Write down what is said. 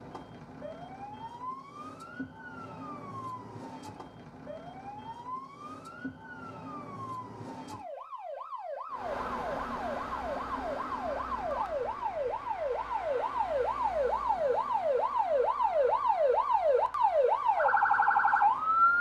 (no speech)